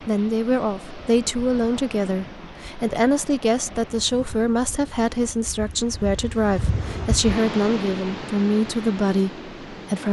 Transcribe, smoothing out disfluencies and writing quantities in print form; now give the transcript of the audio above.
Then they were off, they two alone together, and Annesley guessed that the chauffeur must have had his instructions where to drive, as she heard none given, from me to the body, and from